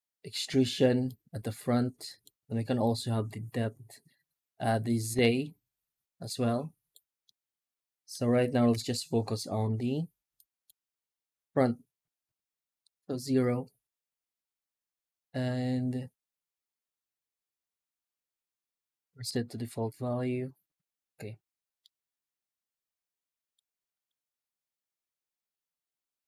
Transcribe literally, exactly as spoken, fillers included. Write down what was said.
extrusion at the front, and we can also have the depth, uh, the Z as well. So right now let's just focus on the front. So zero, and set to default value. Okay.